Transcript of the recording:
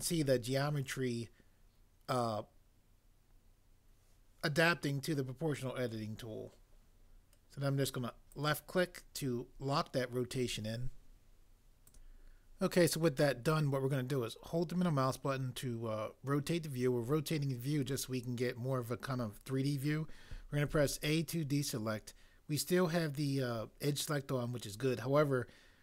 see the geometry adapting to the proportional editing tool. So then I'm just going to left click to lock that rotation in. Okay, so with that done, what we're going to do is hold the middle mouse button to rotate the view. We're rotating the view just so we can get more of a kind of 3D view. We're going to press A to deselect. We still have the edge select on, which is good. However,